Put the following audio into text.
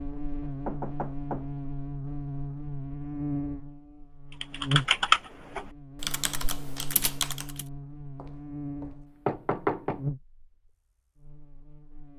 (no speech)